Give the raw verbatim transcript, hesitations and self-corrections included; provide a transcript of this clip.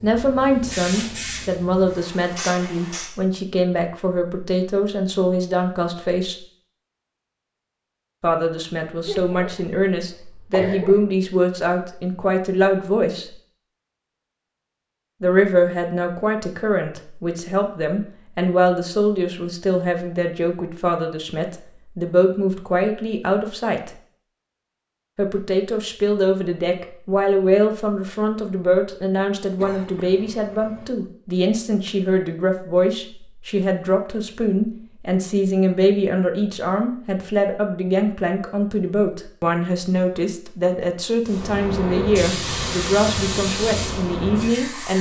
"Never mind, son," said Mother De Smet kindly when she came back for her potatoes and saw his downcast face. Father De Smet was so much in earnest that he boomed these words out in quite a loud voice. The river had now quite a current, which helped them, and while the soldiers were still having their joke with Father De Smet, the boat moved quietly out of sight. Her potatoes spilled over the deck, while a wail from the front of the boat announced that one of the babies had bumped too. The instant she heard the gruff voice, she had dropped her spoon, and seizing a baby under each arm, had fled up the gangplank onto the boat. One has noticed that at certain times in the year, the grass becomes wet in the evening and